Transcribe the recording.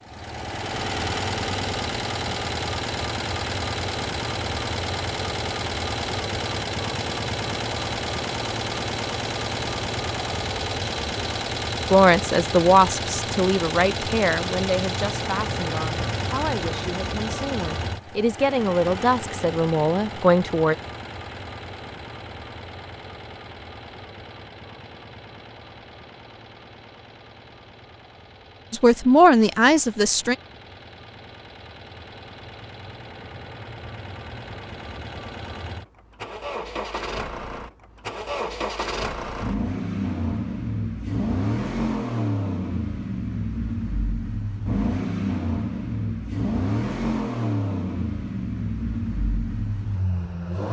Florence, as the wasps to leave a ripe pear when they had just fastened on it. How I wish you had come sooner. It is getting a little dusk, said Romola, going toward... It's worth more in the eyes of the string...